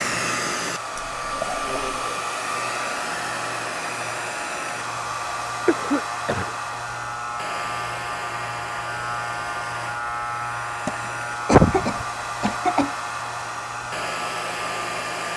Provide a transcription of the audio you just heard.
(no speech)